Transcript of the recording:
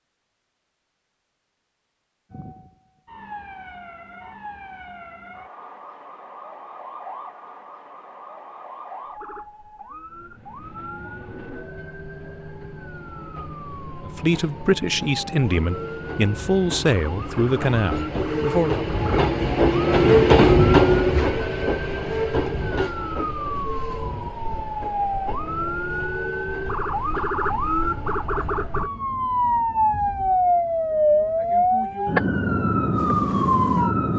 A fleet of British East Indiamen in full sail through the canal.